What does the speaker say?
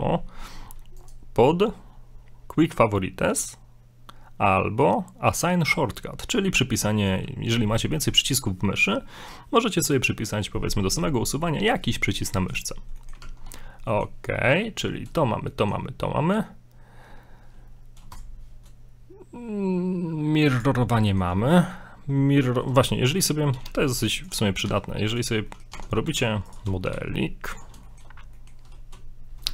pod Quick Favorites albo Assign Shortcut, czyli przypisanie, jeżeli macie więcej przycisków w myszy, możecie sobie przypisać, powiedzmy, do samego usuwania jakiś przycisk na myszce. OK, czyli to mamy. Mirrorowanie mamy. Właśnie, jeżeli sobie, to jest dosyć w sumie przydatne, jeżeli sobie robicie modelik,